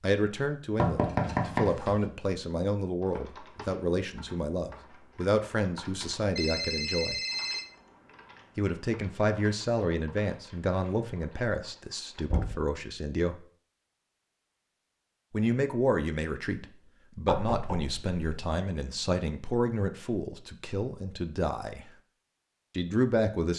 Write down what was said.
I had returned to England to fill a prominent place in my own little world, without relations whom I loved, without friends whose society I could enjoy. He would have taken 5 years' salary in advance and gone on loafing in Paris, this stupid, ferocious Indio. When you make war, you may retreat, but not when you spend your time in inciting poor ignorant fools to kill and to die. She drew back with this